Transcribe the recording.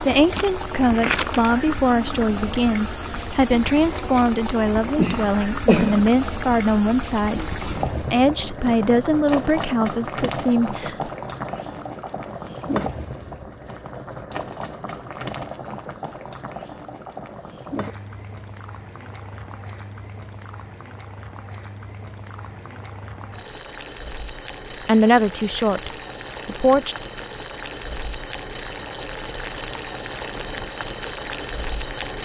The ancient convent, long before our story begins, had been transformed into a lovely dwelling with an immense garden on one side, edged by a dozen little brick houses that seemed and another too short. The porch